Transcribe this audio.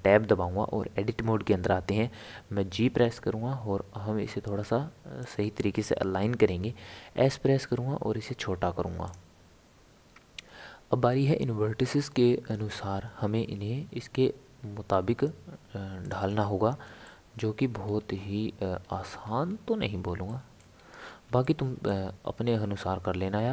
Tab दबाऊंगा और edit mode के अंदर आते हैं, मैं जी प्रेस करूंगा और हम इसे थोड़ा सा सही तरीके से अलाइन करेंगे। एस प्रेस करूंगा और इसे छोटा करूंगा। अब बारी है इन वर्टिसेस के अनुसार हमें इन्हें इसके मुताबिक ढालना होगा, जो कि बहुत ही आसान तो नहीं बोलूँगा, बाकी तुम अपने अनुसार कर लेना यार।